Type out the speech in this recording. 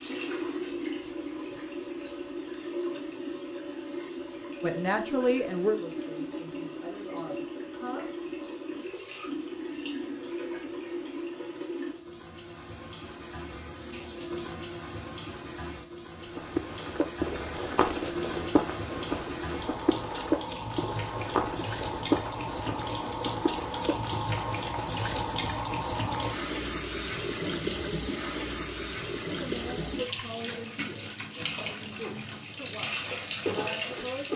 Went naturally and wordlessly into his other's arms. Huh?